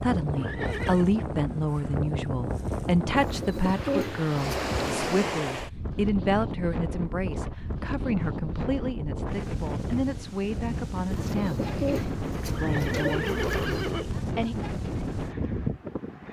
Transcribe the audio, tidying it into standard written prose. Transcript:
Suddenly, a leaf bent lower than usual and touched the patchwork girl. Swiftly, it enveloped her in its embrace, covering her completely in its thick folds, and then it swayed back upon its stem. Explained the boy.